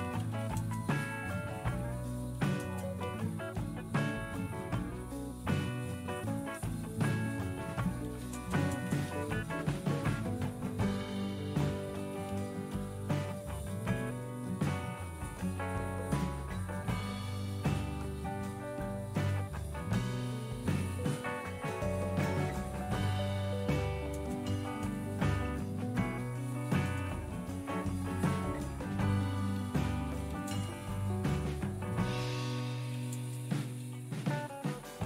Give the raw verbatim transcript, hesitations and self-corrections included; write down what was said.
(no speech)